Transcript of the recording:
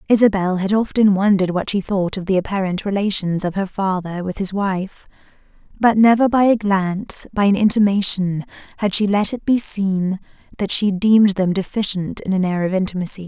Isabel had often wondered what she thought of the apparent relations of her father with his wife, but never by a glance, by an intimation, had she let it be seen that she deemed them deficient in an air of intimacy.